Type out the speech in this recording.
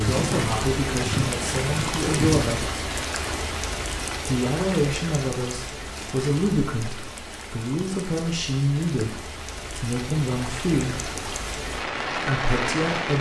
also happy because she had someone who adored her. The adoration of others was a lubricant. The rules of her machine needed to make them run free. And Petya